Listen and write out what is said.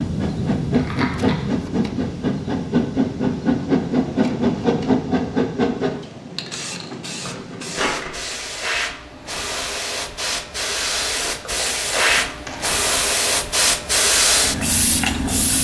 (no speech)